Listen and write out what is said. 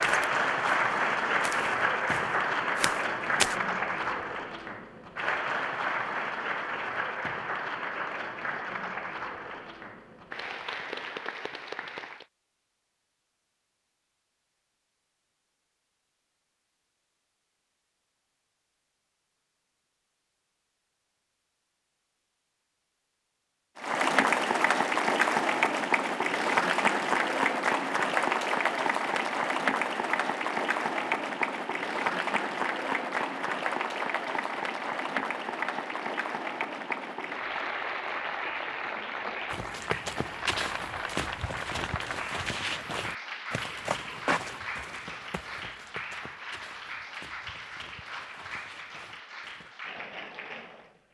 (no speech)